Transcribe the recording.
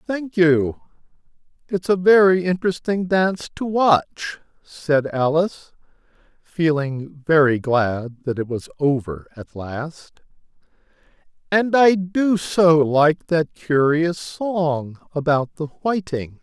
"Thank you. It's a very interesting dance to watch," said Alice, feeling very glad that it was over at last. "And I do so like that curious song about the whiting.